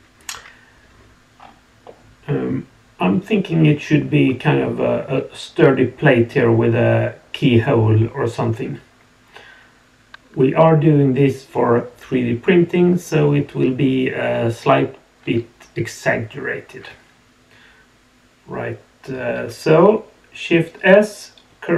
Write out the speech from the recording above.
I'm thinking it should be kind of a sturdy plate here with a keyhole or something. We are doing this for 3D printing, so it will be a slight bit exaggerated. Right, so Shift S,